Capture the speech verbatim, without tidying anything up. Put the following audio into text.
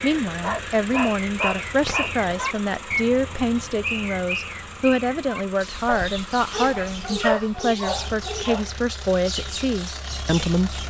Meanwhile, every morning brought a fresh surprise from that dear, painstaking Rose, who had evidently worked hard and thought harder in contriving pleasures for Katy's first voyage at sea. "Gentlemen,"